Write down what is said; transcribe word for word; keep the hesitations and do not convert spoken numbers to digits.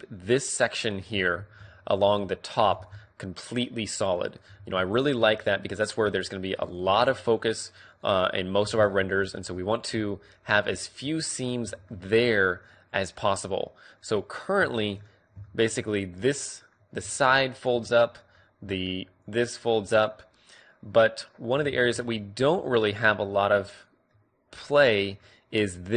this section here along the top completely solid. You know, I really like that because that's where there's going to be a lot of focus uh, in most of our renders, and so we want to have as few seams there as possible. So currently, basically this, the side folds up, the this folds up, but one of the areas that we don't really have a lot of play is this.